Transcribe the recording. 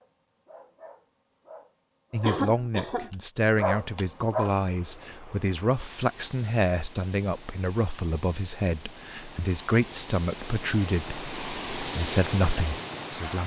His long neck and staring out of his goggle eyes, with his rough flaxen hair standing up in a ruffle above his head, and his great stomach protruded, and said nothing. Mrs.